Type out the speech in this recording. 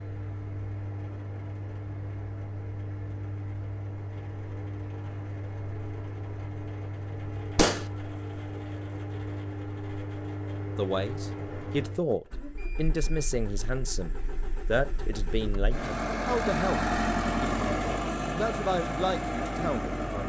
The ways he had thought, in dismissing his hansom, that it had been later. How the hell? That's what I should like you to tell me,